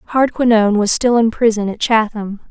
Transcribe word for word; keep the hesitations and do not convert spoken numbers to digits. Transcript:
Hardquanonne was still in prison at Chatham.